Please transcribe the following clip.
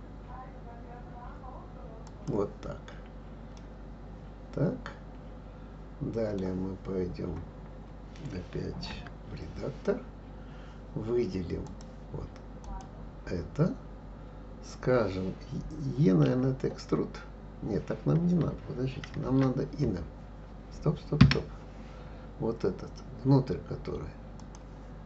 Вот так. Так. Далее мы пойдем опять в редактор. Выделим вот это. Скажем, Inner Extrude. Нет, так нам не надо. Подождите, нам надо Inner. Стоп, стоп, стоп. Вот этот, внутрь который.